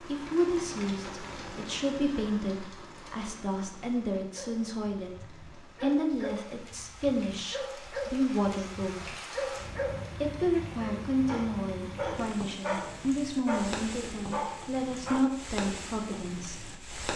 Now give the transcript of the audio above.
If wood is used, it should be painted, as dust and dirt soon soil it, and unless it's finished, be waterproof. It will require continual varnishing. In this moment, let us not tempt Providence.